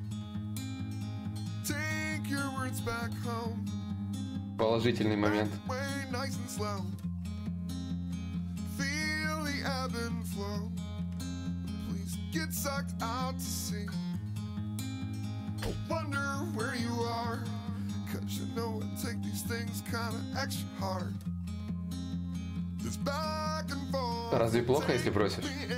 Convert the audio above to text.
Положительный момент. Разве плохо, если бросишь?